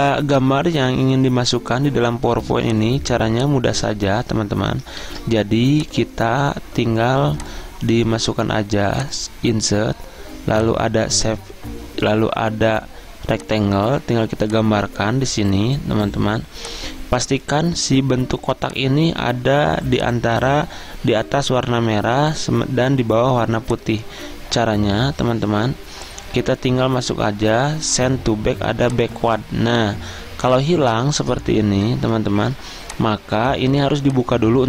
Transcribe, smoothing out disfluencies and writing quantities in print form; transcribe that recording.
gambar yang ingin dimasukkan di dalam PowerPoint ini caranya mudah saja teman-teman. Jadi kita tinggal dimasukkan aja insert, lalu ada save, lalu ada rectangle, tinggal kita gambarkan di sini teman-teman. Pastikan si bentuk kotak ini ada di atas warna merah dan di bawah warna putih. Caranya teman-teman, kita tinggal masuk aja send to back, ada backward. Nah, kalau hilang seperti ini teman-teman, maka ini harus dibuka dulu